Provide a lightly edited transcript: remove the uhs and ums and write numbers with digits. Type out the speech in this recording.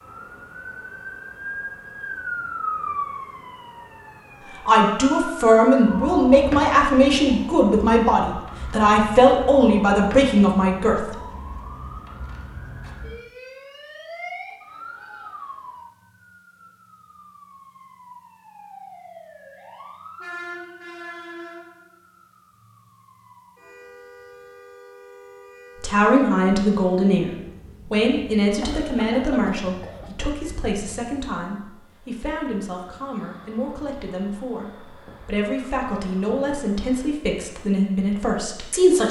I do affirm and will make my affirmation good with my body, that I fell only by the breaking of my girth. Towering high into the golden air, when, in answer to the command of the marshal, he took his place a second time, he found himself calmer and more collected than before, but every faculty no less intensely fixed than it had been at first. Seen such